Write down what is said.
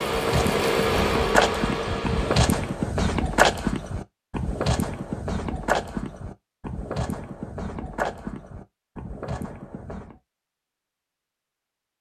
(no speech)